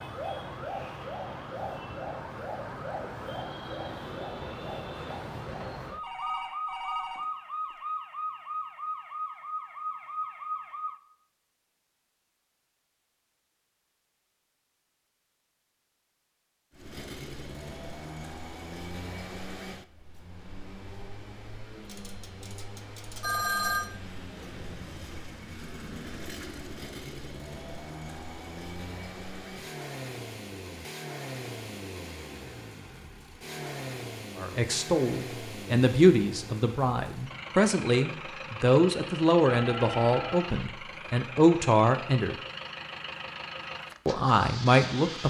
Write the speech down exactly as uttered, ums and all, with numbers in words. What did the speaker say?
Extolled, and the beauties of the bride. Presently, those at the lower end of the hall opened, and Otar entered. I might look